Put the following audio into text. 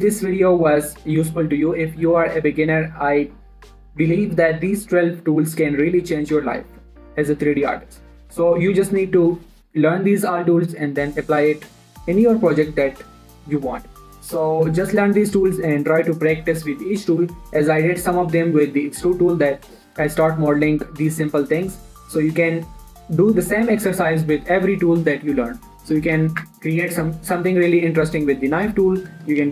this video was useful to you. If you are a beginner, I believe that these 12 tools can really change your life as a 3D artist. So you just need to learn these all tools and then apply it in your project that you want. So just learn these tools and try to practice with each tool, as I did some of them with the extrude tool, that I start modeling these simple things. So you can do the same exercise with every tool that you learn. So you can create something really interesting with the knife tool. You can